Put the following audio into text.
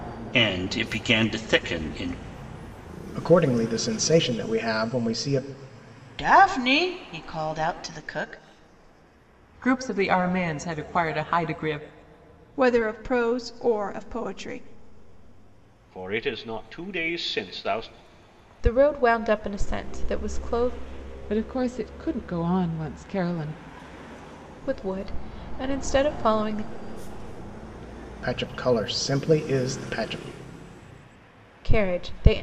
and it began to thicken. Accordingly, the sensation that we have when we see a... Daphne, he called out to the cook. Groups of the Aramans had acquired a high degree of... whether of prose or of poetry. For it is not 2 days since thou... The road wound up an ascent that was clothed... But of course it couldn't go on once Carolyn... with wood, and instead of following the... patch of color simply is the patch of... carriage, they